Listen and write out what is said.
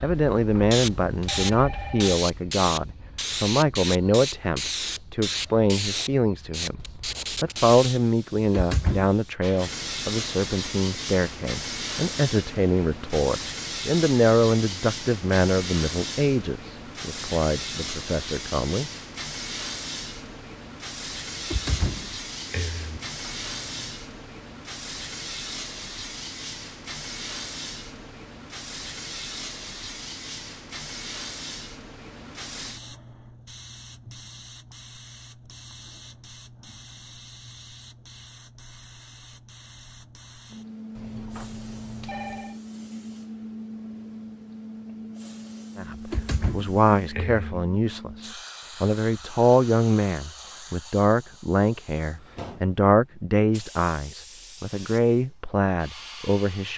Evidently the man in buttons did not feel like a god, so Michael made no attempt to explain his feelings to him, but followed him meekly enough down the trail of the serpentine staircase, an entertaining retort in the narrow and deductive manner of the Middle Ages, replied the professor calmly. Was wise, careful, and useless, on a very tall young man with dark, lank hair and dark, dazed eyes, with a gray plaid over his